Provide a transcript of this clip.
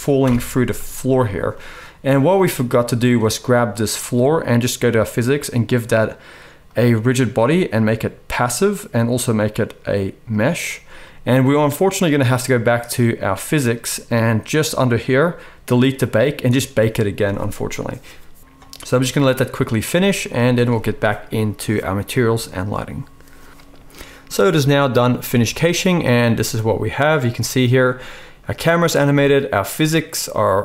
falling through the floor here. And what we forgot to do was grab this floor and just go to our physics and give that a rigid body and make it passive and also make it a mesh. And we're unfortunately going to have to go back to our physics and just under here, delete the bake and just bake it again, unfortunately. So I'm just going to let that quickly finish and then we'll get back into our materials and lighting. So it is now done finished caching and this is what we have. You can see here, our camera's animated, our physics are